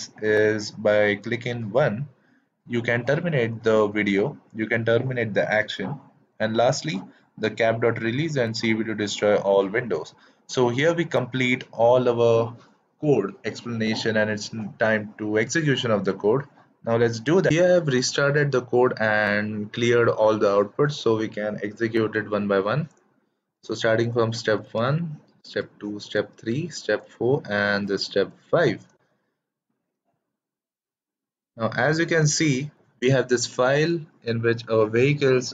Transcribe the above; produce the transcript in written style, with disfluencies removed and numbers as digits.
is by clicking 1, you can terminate the video, you can terminate the action, and lastly the cap.release and cv to destroy all windows. So here we complete all our code explanation and it's time to execution of the code. Now let's do that. Here I have restarted the code and cleared all the outputs so we can execute it one by one. So starting from step 1, step 2, step 3, step 4 and the step 5. Now as you can see, we have this file in which our vehicles